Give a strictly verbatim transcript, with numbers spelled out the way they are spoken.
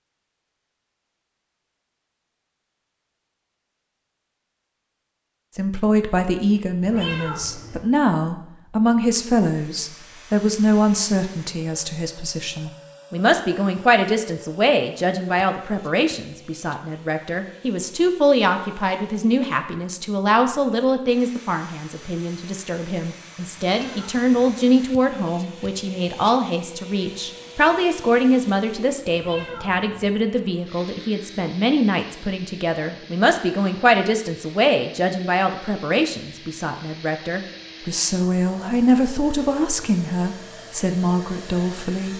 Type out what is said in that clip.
Employed by the eager mill-owners, but now, among his fellows, there was no uncertainty as to his position. "We must be going quite a distance away, judging by all the preparations," besought Ned Rector. He was too fully occupied with his new happiness to allow so little a thing as the farmhand's opinion to disturb him. Instead, he turned old Jimmy toward home, which he made all haste to reach. Proudly escorting his mother to the stable, Tad exhibited the vehicle that he had spent many nights putting together. "We must be going quite a distance away, judging by all the preparations," besought Ned Rector. "Was so ill, I never thought of asking her," said Margaret dolefully.